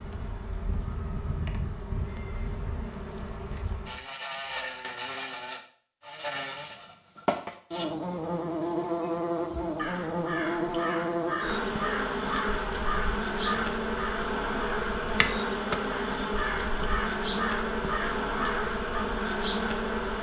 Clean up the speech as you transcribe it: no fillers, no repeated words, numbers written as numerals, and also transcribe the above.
(no speech)